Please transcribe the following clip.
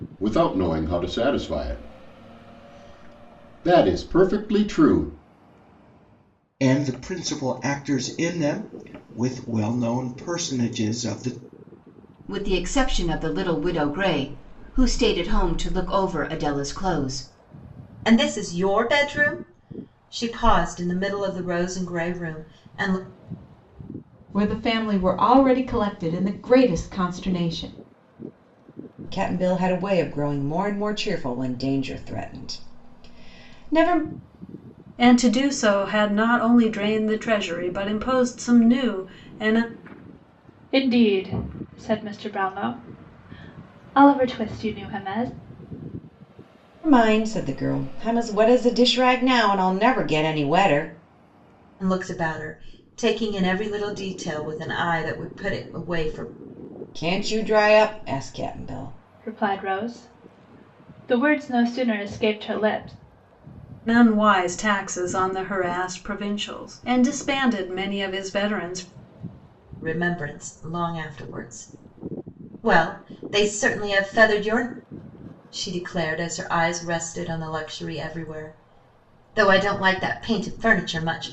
without knowing how to satisfy it. That is perfectly true. And the principal actors in them, with well-known personages of the... With the exception of the little Widow Gray, who stayed at home to look over Adela's clothes. And this is your bedroom? She paused in the middle of the rose and gray room and looked where the family were already collected in the greatest consternation. Cap'n Bill had a way of growing more and more cheerful when danger threatened. And to do so had not only drained the treasury, but imposed some new and... Indeed, said Mr. Brownlow. Oliver Twist, you knew him as... Never mind, said the girl. I'm as wet as a dish rag now, and I'll never get any wetter. And looked about her, taking in every little detail with an eye that would put it away from... Can't you dry up? Asked Cap'n Bill. Replied Rose. The words no sooner escaped her lips. Unwise taxes on the harassed provincials, and disbanded many of his veterans. Remembrance long afterwards. Well, they certainly have feathered your... she declared as her eyes rested on the luxury everywhere. Though I don't like that painted furniture much